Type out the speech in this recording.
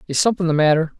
Is something the matter?